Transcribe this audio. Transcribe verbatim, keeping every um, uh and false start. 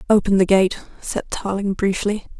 "Open the gate," said Tarling briefly.